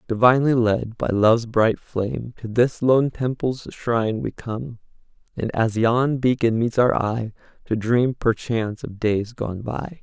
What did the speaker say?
Divinely led by love's bright flame, to this lone temple's shrine we come, and as yon beacon meets our eye, to dream perchance of days gone by.